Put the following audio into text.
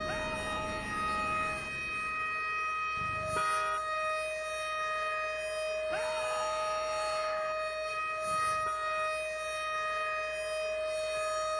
(no speech)